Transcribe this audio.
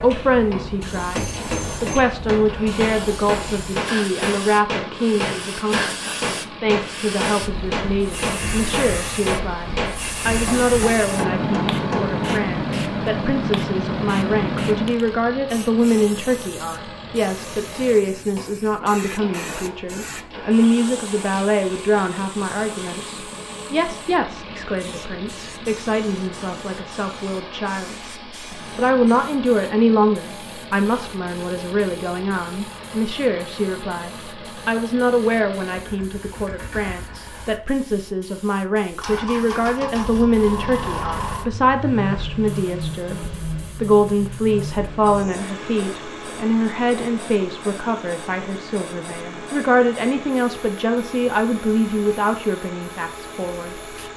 "O friends," he cried, "the quest on which we dared the gulfs of the sea and the wrath of kings is accomplished, thanks to the help of this lady." "Monsieur," she replied, "I was not aware when I came to the court of France that princesses of my rank were to be regarded as the women in Turkey are." "Yes, but seriousness is not unbecoming to creatures, and the music of the ballet would drown half my arguments." "Yes, yes," exclaimed the prince, exciting himself like a self-willed child. "But I will not endure it any longer. I must learn what is really going on." "Monsieur," she replied, "I was not aware when I came to the court of France that princesses of my rank were to be regarded as the women in Turkey are." Beside the mast Medea stood. The golden fleece had fallen at her feet, and her head and face were covered by her silver veil. "If you regarded anything else but jealousy, I would believe you without your bringing facts forward.